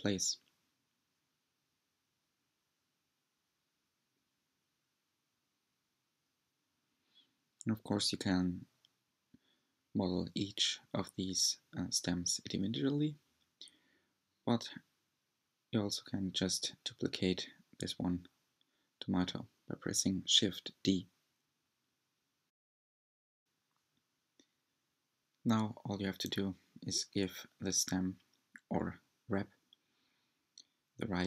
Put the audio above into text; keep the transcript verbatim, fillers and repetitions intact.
place and of course you can model each of these uh, stems individually, but you also can just duplicate this one tomato by pressing Shift D. Now all you have to do is give the stem or wrap the right